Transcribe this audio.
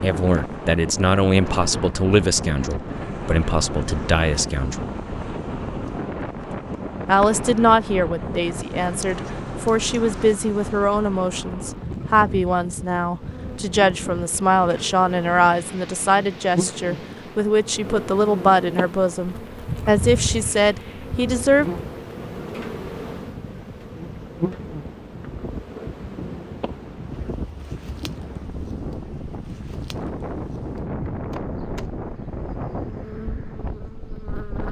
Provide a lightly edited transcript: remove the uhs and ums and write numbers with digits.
I have learned that it's not only impossible to live a scoundrel, but impossible to die a scoundrel. Alice did not hear what Daisy answered, for she was busy with her own emotions, happy ones now, to judge from the smile that shone in her eyes and the decided gesture with which she put the little bud in her bosom, as if she said, "He deserved..."